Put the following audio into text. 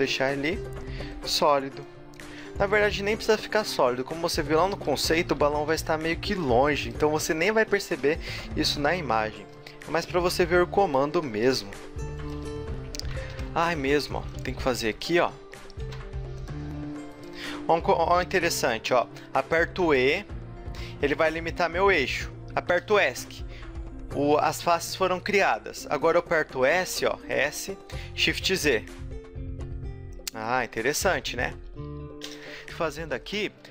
deixar ele sólido. Na verdade nem precisa ficar sólido, como você viu lá no conceito, o balão vai estar meio que longe, então você nem vai perceber isso na imagem, mas para você ver o comando mesmo. Mesmo, ó, tem que fazer aqui, ó. Ó, interessante, ó, aperto E, ele vai limitar meu eixo, aperto ESC. As faces foram criadas, agora eu aperto S, ó, S, Shift Z. Interessante, né? Fazendo aqui,